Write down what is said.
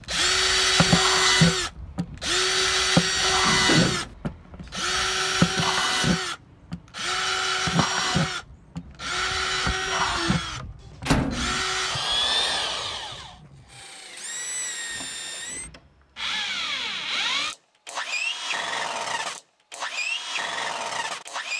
(no speech)